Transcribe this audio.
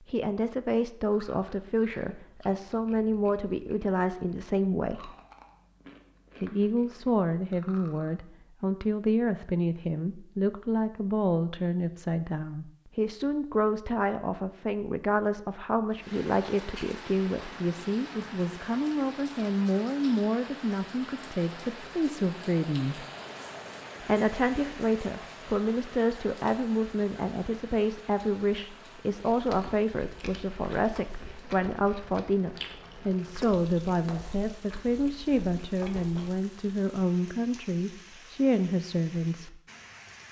He anticipates those of the future, as so many more to be utilized in the same way. The eagle soared heavenward until the earth beneath him looked like a ball turned upside down. He soon grows tired of a thing regardless of how much he liked it to begin with. You see, it was coming over him more and more that nothing could take the place of freedom. An attentive waiter, who ministers to every movement and anticipates every wish, is also a favorite with the thoracic when out for dinner. And so the Bible says that when Sheba turned and went to her own country, she and her servants